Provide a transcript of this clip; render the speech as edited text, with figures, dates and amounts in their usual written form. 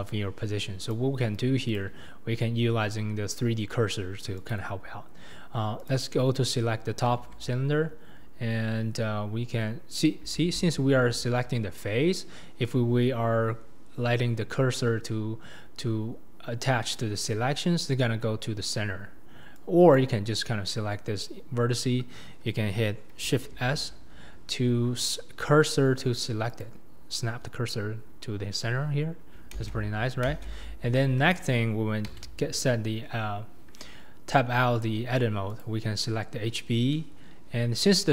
in your position. So what we can do here, we can utilizing the 3D cursor to kind of help out. Let's go to select the top cylinder, and we can see since we are selecting the face, if we are letting the cursor to attach to the selections, they're gonna go to the center. Or you can just kind of select this vertex. You can hit Shift S to cursor to select it. Snap the cursor to the center here. That's pretty nice, right? And then next thing, we will set the tab out the edit mode. We can select the HB, and since the